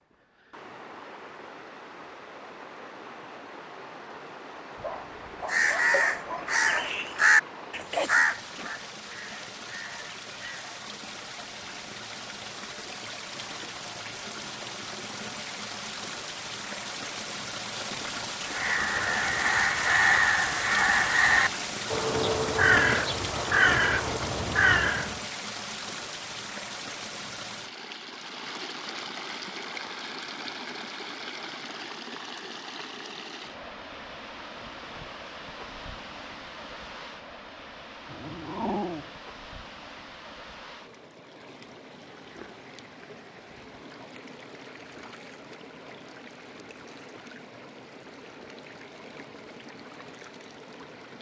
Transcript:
(no speech)